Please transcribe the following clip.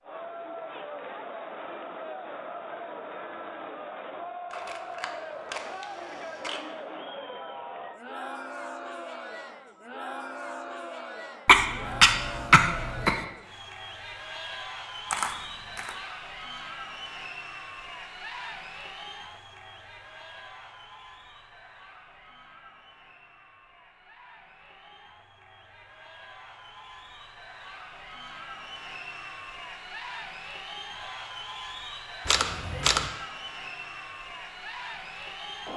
(no speech)